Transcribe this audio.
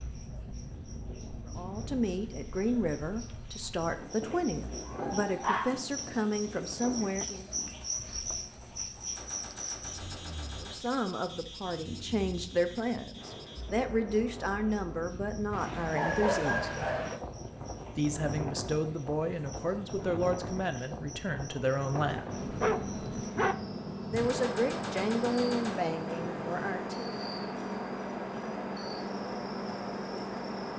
All to meet at Green River to start the 20th, but a professor coming from somewhere some of the party changed their plans. That reduced our number, but not our enthusiasm. These, having bestowed the boy in accordance with their Lord's commandment, returned to their own land. There was a great jangling and banging for our ticket.